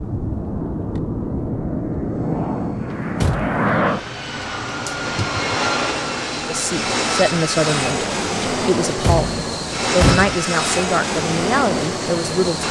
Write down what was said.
The sea, set in the southern wind. It was appalling. Though the night was now so dark that in reality there was little to